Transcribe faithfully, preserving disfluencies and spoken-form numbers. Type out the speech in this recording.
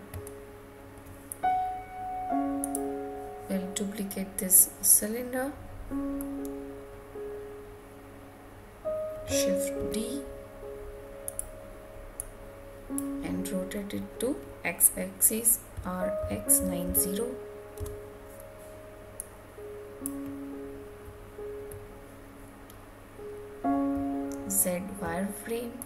We'll duplicate this cylinder. Shift D and rotate it to x-axis R X ninety. Z wireframe.